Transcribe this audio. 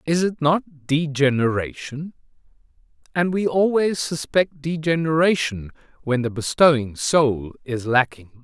Is it not degeneration? And we always suspect degeneration when the bestowing soul is lacking.